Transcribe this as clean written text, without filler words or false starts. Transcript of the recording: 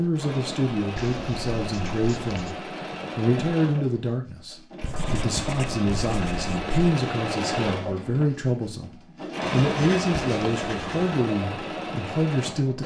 Members of the studio draped themselves in gray film and retired into the darkness, but the spots in his eyes and pains across his head were very troublesome, and the A's letters were hard to read and harder still to